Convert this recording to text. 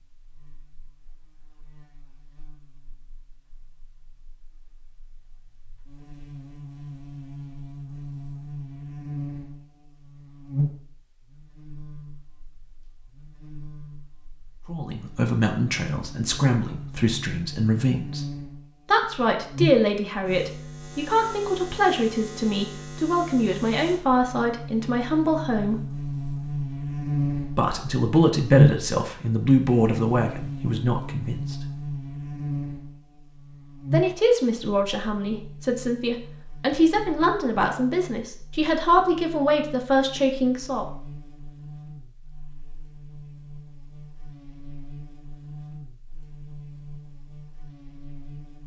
crawling over mountain trails and scrambling through streams and ravines. That's right, dear Lady Harriet. You can't think what a pleasure it is to me to welcome you at my own fireside into my humble home. But until a bullet embedded itself in the blue board of the wagon, he was not convinced. Then it is Mr. Roger Hamley, said Cynthia, and he's up in London about some business. She had hardly given way to the first choking sob.